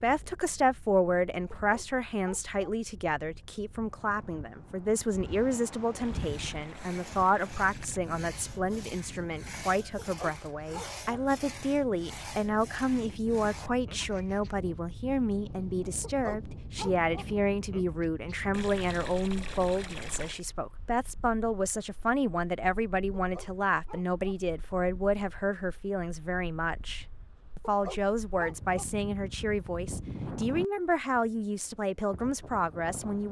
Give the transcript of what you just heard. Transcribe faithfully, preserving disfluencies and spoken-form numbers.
Beth took a step forward and pressed her hands tightly together to keep from clapping them, for this was an irresistible temptation, and the thought of practicing on that splendid instrument quite took her breath away. "I love it dearly, and I'll come if you are quite sure nobody will hear me and be disturbed," she added, fearing to be rude and trembling at her own boldness as she spoke. Beth's bundle was such a funny one that everybody wanted to laugh, but nobody did, for it would have hurt her feelings very much. Followed Joe's words by saying in her cheery voice, "Do you remember how you used to play Pilgrim's Progress when you